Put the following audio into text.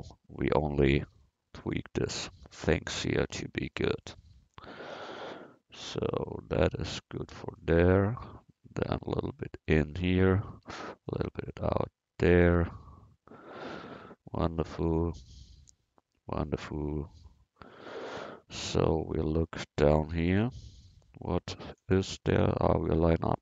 we only tweak these things here to be good. So that is good for there. Then a little bit in here, a little bit out there. Wonderful, wonderful. So we look down here. What is there? We line up